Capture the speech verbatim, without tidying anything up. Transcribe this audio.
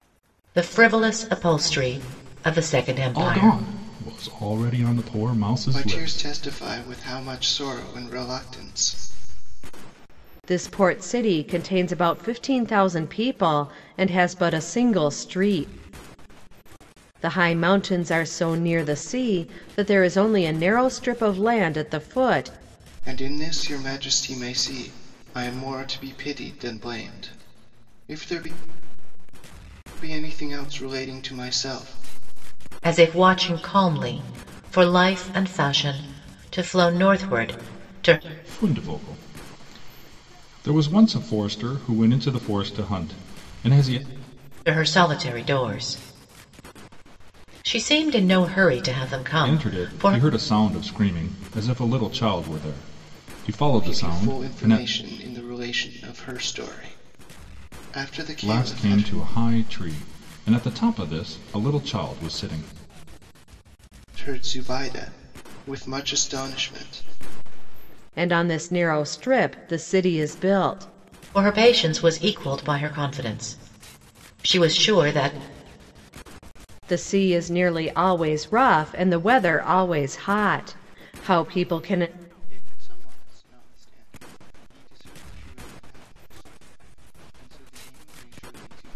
The frivolous upholstery of the Second Empire. All gone. Was already on the poor mouse's lips. My tears testify with how much sorrow and reluctance. This port city contains about fifteen thousand people and has but a single street. The high mountains are so near the sea that there is only a narrow strip of land at the foot. And in this your majesty may see, I am more to be pitied than blamed. If there be, be anything else relating to myself. As if watching calmly for life and fashion to flow northward to Fundevogel. There was once a forester who went into the forest to hunt, and as he to her solitary doors. She seemed in no hurry to have them come. He entered it, for he heard a sound of screaming, as if a little child were there. He followed the sound, full information and in the relation of her story. After the last came to a high tree, and at the top of this a little child was sitting. Heard Zubaydah with much astonishment. And on this narrow strip the city is built. For her patience was equaled by her confidence. She was sure that the sea is nearly always rough and the weather always hot. How people can